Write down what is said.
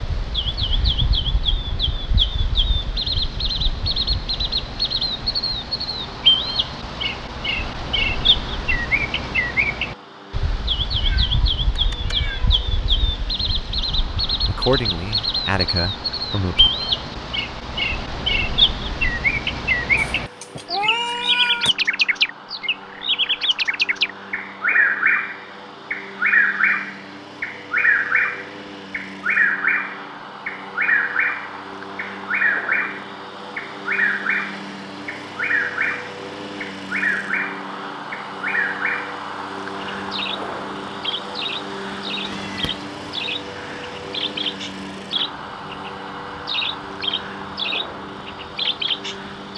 Accordingly, Attica removed.